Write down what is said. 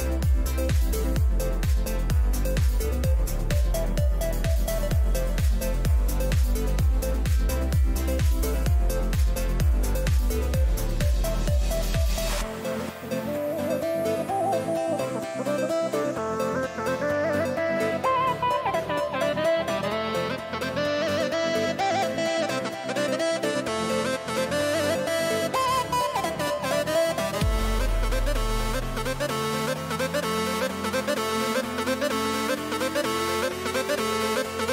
(no speech)